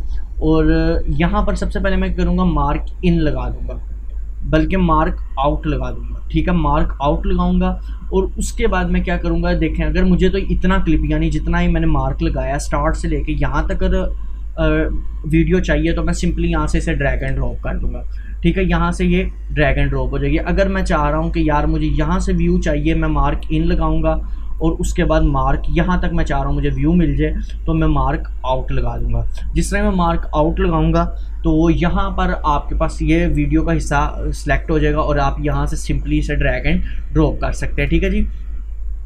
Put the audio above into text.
और यहाँ पर सबसे पहले मैं करूँगा मार्क इन लगा दूँगा, बल्कि मार्क आउट लगा दूँगा। ठीक है, मार्क आउट लगाऊंगा और उसके बाद मैं क्या करूँगा, देखें अगर मुझे तो इतना क्लिप यानी जितना ही मैंने मार्क लगाया स्टार्ट से लेके यहाँ तक अगर वीडियो चाहिए तो मैं सिंपली यहाँ से इसे ड्रैग एंड ड्रॉप कर दूँगा। ठीक है, यहाँ से ये ड्रैग एंड ड्रॉप हो जाएगी। अगर मैं चाह रहा हूँ कि यार मुझे यहाँ से व्यू चाहिए, मैं मार्क इन लगाऊंगा और उसके बाद मार्क यहाँ तक मैं चाह रहा हूँ मुझे व्यू मिल जाए तो मैं मार्क आउट लगा दूँगा। जिस तरह मैं मार्क आउट लगाऊँगा तो यहाँ पर आपके पास ये वीडियो का हिस्सा सिलेक्ट हो जाएगा और आप यहाँ से सिंपली इसे ड्रैग एंड ड्रॉप कर सकते हैं। ठीक है जी।